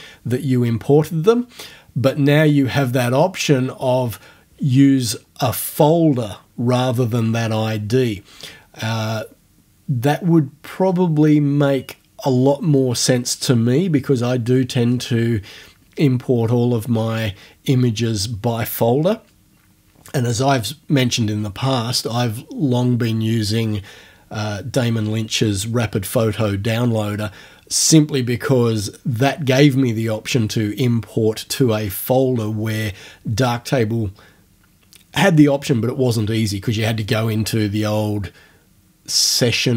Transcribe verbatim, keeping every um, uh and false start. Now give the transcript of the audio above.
that you imported them, but now you have that option of use a folder rather than that I D. Uh, that would probably make a lot more sense to me, because I do tend to import all of my images by folder. And as I've mentioned in the past, I've long been using uh, Damon Lynch's Rapid Photo Downloader, simply because that gave me the option to import to a folder, where Darktable had the option, but it wasn't easy, because you had to go into the old session